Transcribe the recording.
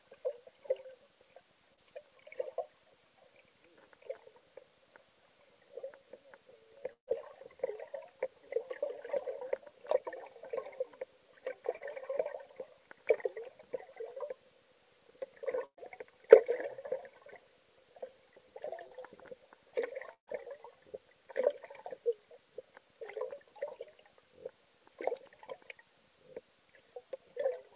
(no speech)